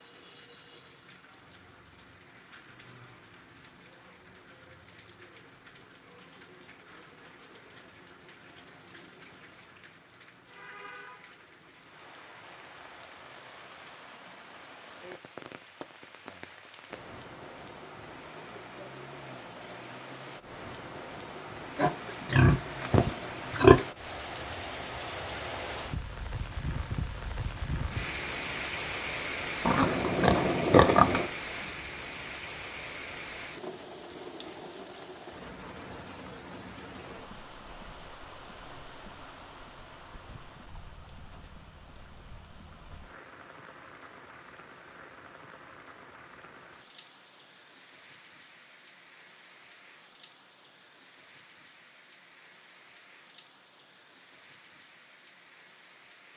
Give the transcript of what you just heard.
(no speech)